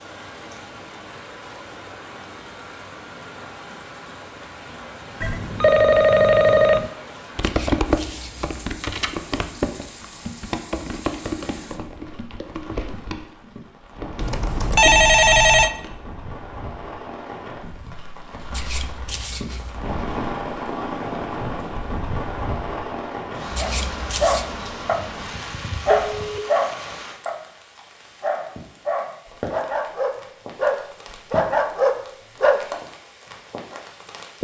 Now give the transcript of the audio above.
(no speech)